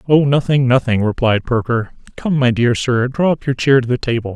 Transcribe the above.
"Oh, nothing, nothing," replied Perker. "Come, my dear sir, draw up your chair to the table.